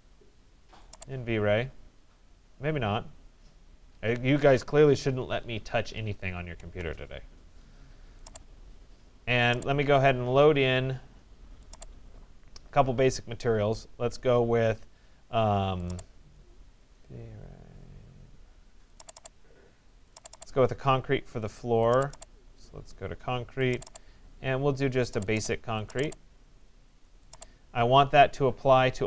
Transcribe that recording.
in V-Ray. Maybe not. You guys clearly shouldn't let me touch anything on your computer today. And let me go ahead and load in a couple basic materials. Let's go with let's go with a concrete for the floor. So let's go to concrete, and we'll do just a basic concrete. I want that to apply to